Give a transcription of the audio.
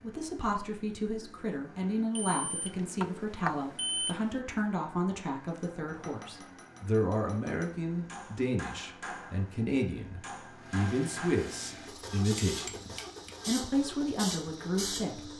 With this apostrophe to his critter ending in a laugh at the conceit of her tallow, the hunter turned off on the track of the third horse. There are American, Danish, and Canadian, even Swiss, imitations. In a place where the underwood grew thick,